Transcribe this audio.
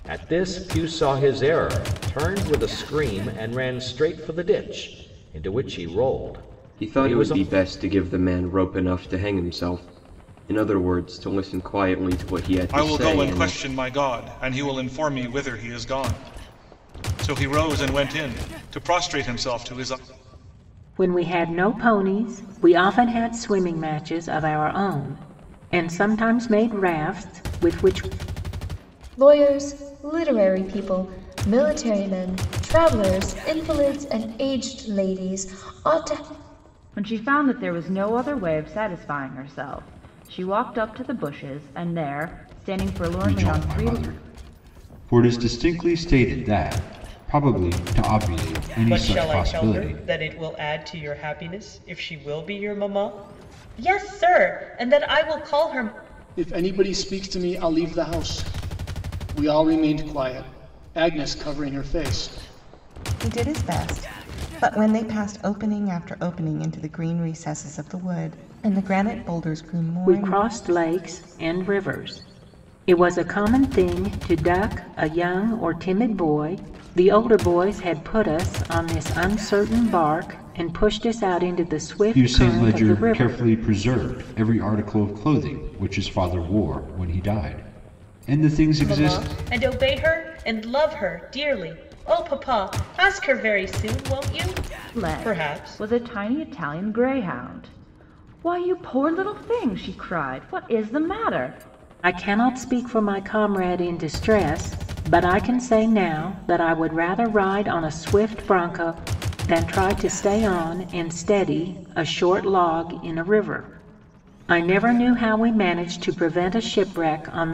At this, Pew saw his error, turned with a scream, and ran straight for the ditch, into which he rolled. He thought it would be best to give the man rope enough to hang himself. In other words, to listen quietly to what he had to say. I will go and question my God, and he will inform me whither he is gone. So he rose and went in, to prostrate himself to his... When we had no ponies, we often had swimming matches of our own, and sometimes made rafts with which... Lawyers, literary people, military men, travelers, invalids, and aged ladies ought to... When she found that there was no other way of satisfying herself, she walked up to the bushes, and there, standing forlornly on 3... For it is distinctly stated that, probably to obviate any such possibility... But shall I tell her that it will add to your happiness if she will be your mamma? Yes, sir, and that I will call her... If anybody speaks to me, I'll leave the house. We all remained quiet, Agnes covering her face. He did his best, but when they passed opening after opening into the green recesses of the wood, and the granite boulders grew more... We crossed lakes and rivers. It was a common thing to duck a young or timid boy. The older boys had put us on this uncertain bark and pushed us out into the swift current of the river. Carefully preserved every article of clothing which his father wore when he died. And the things exist... And obey her and love her dearly. Oh, Papa, ask her very soon, won't you? Lead perhaps was a tiny Italian greyhound. Why, you poor little thing, she cried. What is the matter? I cannot speak for my comrade in distress, but I can say now that I would rather ride on a swift bronco than try to stay on and steady a short log in a river. I never knew how we managed to prevent a shipwreck on